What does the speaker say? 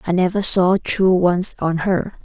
I never saw true ones on her.